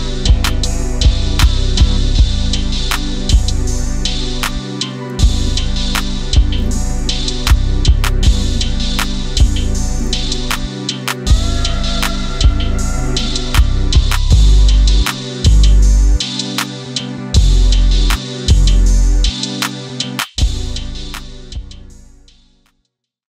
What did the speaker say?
(no speech)